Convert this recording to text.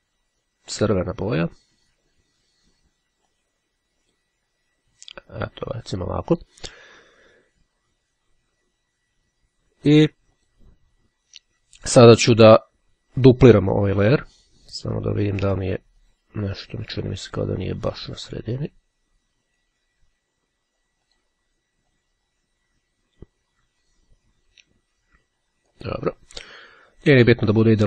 crvena boja. Eto, recimo ovako. I sada ću da dupliramo ovaj layer. Samo da vidim da mi je nešto, čini mi se kao da nije baš na sredini. Dobro. Nije bitno da bude idealno.